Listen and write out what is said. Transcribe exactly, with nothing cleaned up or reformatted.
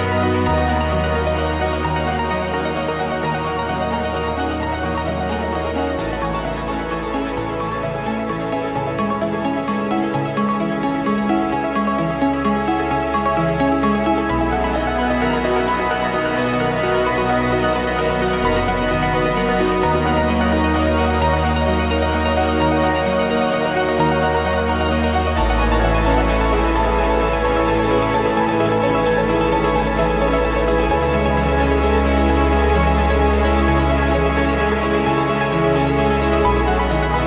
(no speech)